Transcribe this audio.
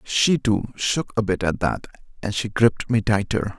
She too shook a bit at that, and she gripped me tighter.